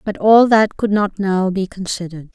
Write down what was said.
But all that could not now be considered.